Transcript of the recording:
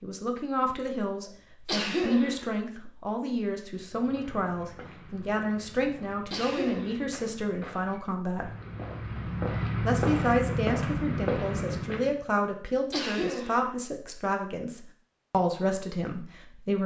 He was looking off to the hills, thanking Peter's strength all the years through so many trials, and gathering strength now to go in and meet her sister in final combat. Leslie's eyes danced with her dimples as Julia Cloud appealed to her to stop this extravagance. Walls rested him. They were